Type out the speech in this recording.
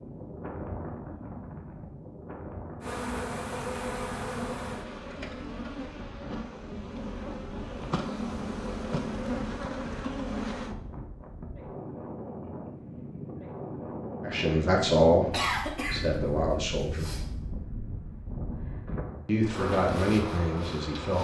Actually, that's all, said the wild soldier. The youth forgot many things as he felt